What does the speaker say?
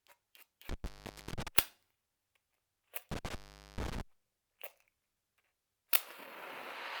(no speech)